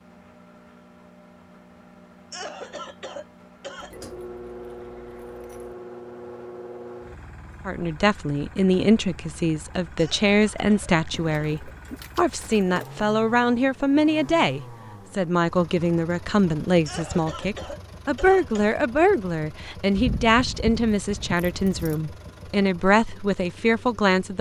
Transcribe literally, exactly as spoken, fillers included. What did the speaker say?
Partner deftly in the intricacies of the chairs and statuary. "I've seen that fellow round here for many a day," said Michael, giving the recumbent legs a small kick. "A burglar, a burglar!" And he dashed into Missus Chatterton's room. In a breath, with a fearful glance at the